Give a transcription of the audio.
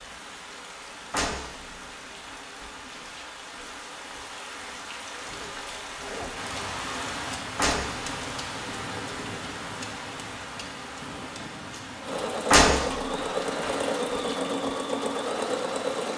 (no speech)